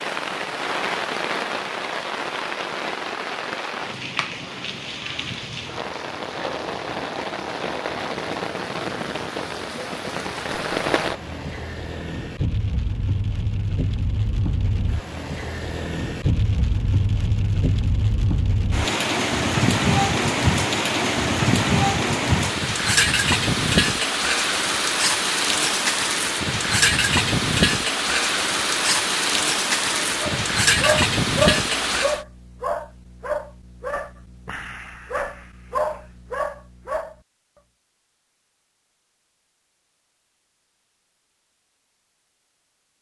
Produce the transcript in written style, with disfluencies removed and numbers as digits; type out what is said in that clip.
(no speech)